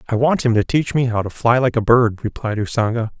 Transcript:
"I want him to teach me how to fly like a bird," replied Usanga.